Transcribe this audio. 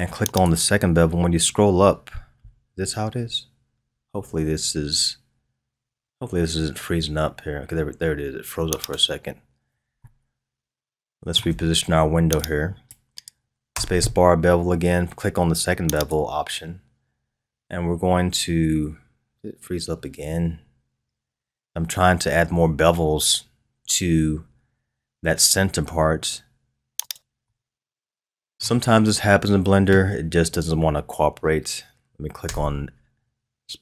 and click on the second bevel. When you scroll up, is this how it is? Hopefully this isn't freezing up here. Okay, there it is. It froze up for a second. Let's reposition our window here. Spacebar, bevel again. Click on the second bevel option, and we're going to freeze up again. I'm trying to add more bevels to that center part. Sometimes this happens in Blender. It just doesn't want to cooperate. Let me click on